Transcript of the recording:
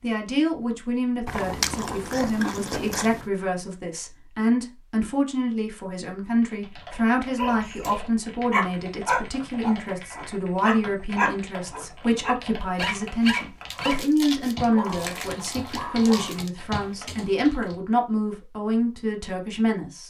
The ideal which William III had set before him was the exact reverse of this, and, unfortunately for his own country, throughout his life he often subordinated its particular interests to the wider European interests which occupied his attention. Both England and Brandenburg were in secret collusion with France, and the Emperor would not move owing to the Turkish menace.